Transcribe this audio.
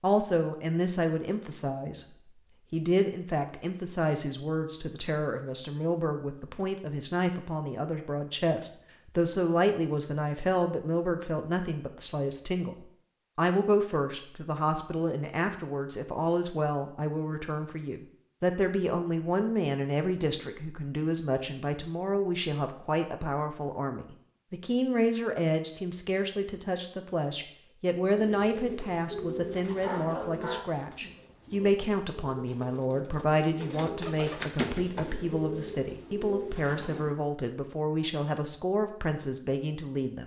Also, and this I would emphasize" he did, in fact, emphasize his words to the terror of Mr. Milburgh with the point of his knife upon the other's broad chest, though so lightly was the knife held that Milburgh felt nothing but the slightest tingle, "I will go first to the hospital, and afterwards, if all is well, I will return for you. Let there be only one man in every district who can do as much, and by to morrow we shall have quite a powerful army." The keen razor edge seemed scarcely to touch the flesh, yet where the knife had passed was a thin red mark like a scratch. "You may count upon me, my lord, provided you want to make a complete upheaval of the city. The people of Paris have revolted before we shall have a score of princes begging to lead them.